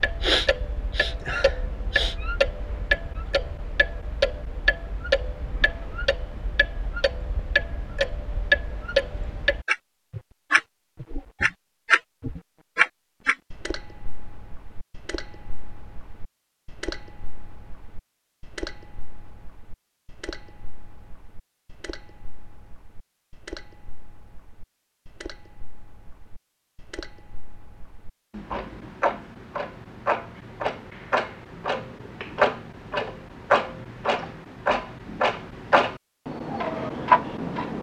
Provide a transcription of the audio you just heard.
(no speech)